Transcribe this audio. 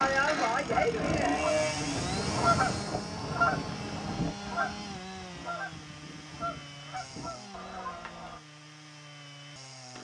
(no speech)